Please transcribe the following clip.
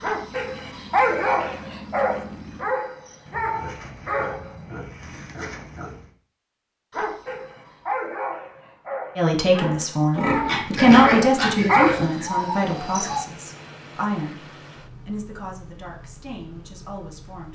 Taken this form, it cannot be destitute of influence on the vital processes, iron, and is the cause of the dark stain which is always formed